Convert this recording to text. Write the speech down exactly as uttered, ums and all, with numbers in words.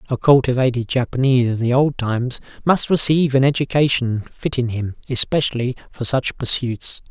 A cultivated Japanese of the old times must receive an education fitting him, especially for such pursuits.